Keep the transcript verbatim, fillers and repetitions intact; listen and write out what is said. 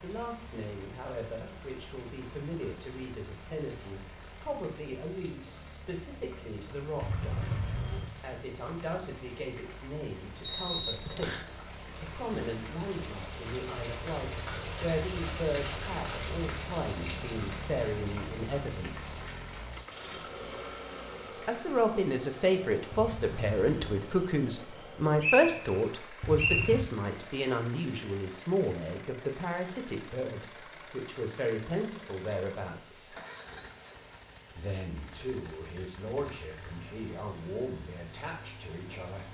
The last name, however, which will be familiar to readers of Tennyson, probably alludes specifically to the rock dove, as it undoubtedly gave its name to Calvert Cove, a prominent landmark in the Isle of Wight, where these birds have at all times been sparingly in evidence. As the robin is a favourite foster parent with cuckoos, my first thought was that this might be an unusually small egg of the parasitic bird, which was very plentiful thereabouts. Then, too, his lordship and he are warmly attached to each other.